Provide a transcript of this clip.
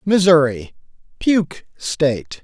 Missouri, puke state.